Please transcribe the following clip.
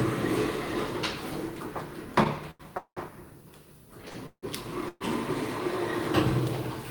(no speech)